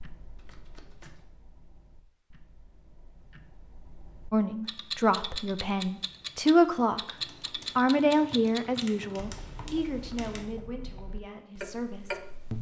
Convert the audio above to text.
Warning, drop your pen. 2 o'clock. Armadale here as usual, eager to know when Midwinter will be at his service.